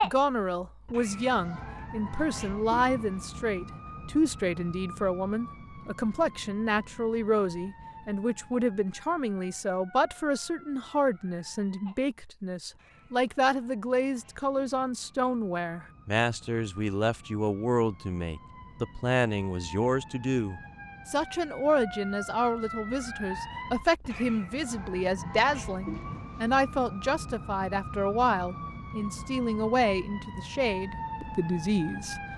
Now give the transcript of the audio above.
Goneril was young, in person lithe and straight, too straight indeed for a woman, a complexion naturally rosy, and which would have been charmingly so but for a certain hardness and bakedness, like that of the glazed colors on stoneware. Masters, we left you a world to make. The planning was yours to do. Such an origin as our little visitor's affected him visibly as dazzling, and I felt justified after a while in stealing away into the shade. The disease